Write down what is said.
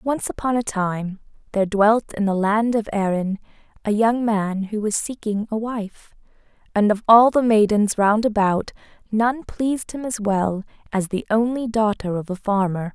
Once upon a time, there dwelt in the land of Erin a young man who was seeking a wife, and of all the maidens round about, none pleased him as well as the only daughter of a farmer.